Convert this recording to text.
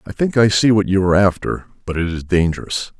I think I see what you are after, but it is dangerous.